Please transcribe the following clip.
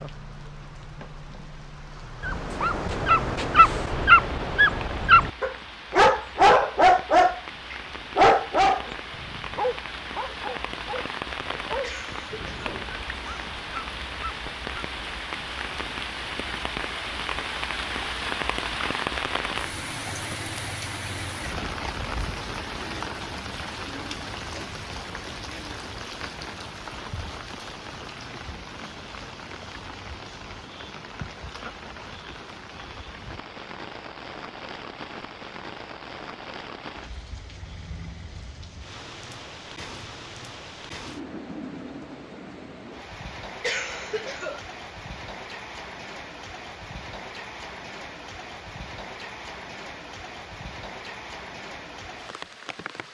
(no speech)